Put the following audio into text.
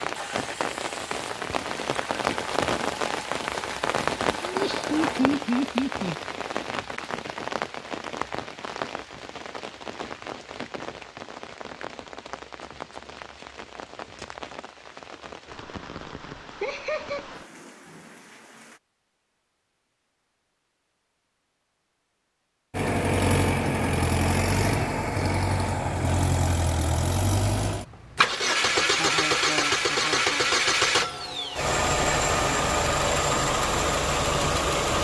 (no speech)